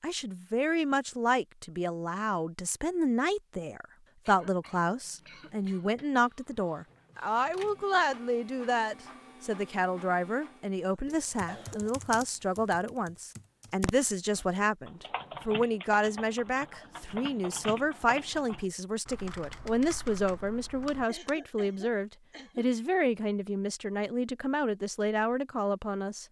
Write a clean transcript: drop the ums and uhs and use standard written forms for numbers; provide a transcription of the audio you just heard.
I should very much like to be allowed to spend the night there, thought Little Klaus, and he went and knocked at the door. I will gladly do that, said the cattle driver, and he opened the sack, and Little Klaus struggled out at once. And this is just what happened. For when he got his measure back, 3 new silver 5-shilling pieces were sticking to it. When this was over, Mr. Woodhouse gratefully observed, "It is very kind of you, Mr. Knightley, to come out at this late hour to call upon us.